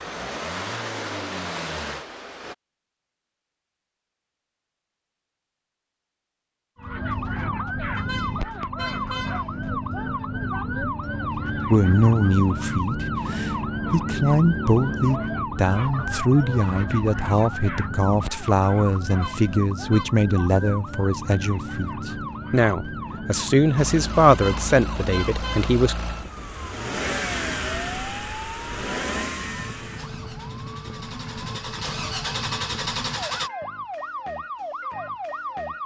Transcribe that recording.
were no new feet. He climbed boldly down through the ivy that half hid the carved flowers and figures which made a ladder for his agile feet. Now, as soon as his father had sent for David, and he was